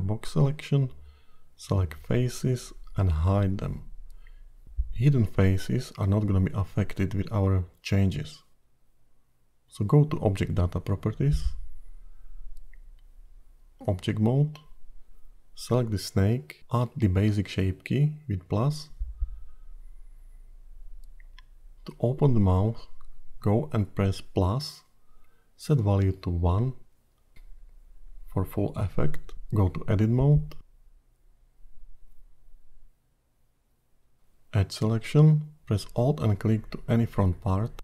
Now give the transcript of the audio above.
box selection, select faces and hide them. Hidden faces are not going to be affected with our changes. So go to Object Data Properties, Object Mode, select the snake, add the basic shape key with plus. To open the mouth, go and press plus, set value to 1 for full effect, go to Edit Mode, Edge Selection, press Alt and click to any front part,